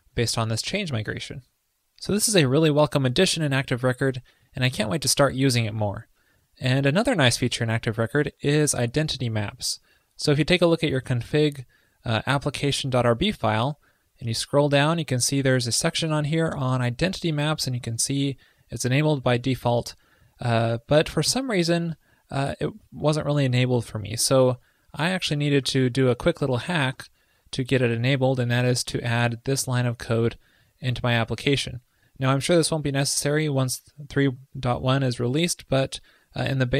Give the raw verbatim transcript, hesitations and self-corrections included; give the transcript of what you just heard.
based on this change migration. So this is a really welcome addition in Active Record, and I can't wait to start using it more. And another nice feature in Active Record is identity maps. So if you take a look at your config uh, application.rb file, and you scroll down, you can see there's a section on here on identity maps, and you can see it's enabled by default. Uh, but for some reason, uh, it wasn't really enabled for me. So I actually needed to do a quick little hack to get it enabled, and that is to add this line of code into my application. Now I'm sure this won't be necessary once three point one is released, but uh, in the